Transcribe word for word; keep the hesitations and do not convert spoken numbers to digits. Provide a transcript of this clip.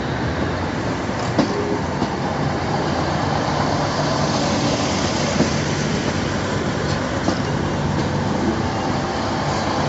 (no speech)